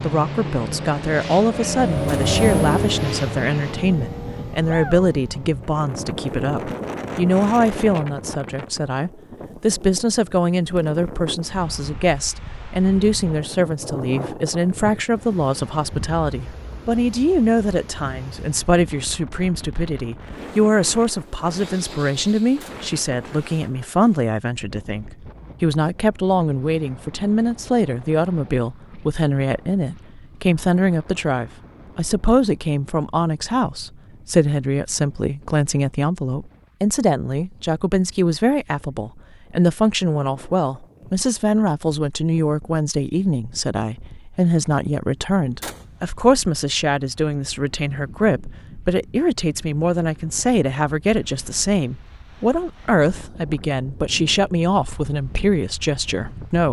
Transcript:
The Rockerbilts got there all of a sudden by the sheer lavishness of their entertainment, and their ability to give bonds to keep it up. "You know how I feel on that subject," said I. "This business of going into another person's house as a guest, and inducing their servants to leave, is an infraction of the laws of hospitality. Bunny, do you know that at times, in spite of your supreme stupidity, you are a source of positive inspiration to me?" she said, looking at me fondly, I ventured to think. He was not kept long in waiting, for 10 minutes later the automobile, with Henriette in it, came thundering up the drive. "I suppose it came from Onyx House," said Henriette simply, glancing at the envelope. Incidentally, Jakubinski was very affable, and the function went off well. "Mrs. Van Raffles went to New York Wednesday evening," said I, "and has not yet returned. Of course Mrs. Shadd is doing this to retain her grip, but it irritates me more than I can say to have her get it just the same." "What on earth—" I began, but she shut me off with an imperious gesture. "No,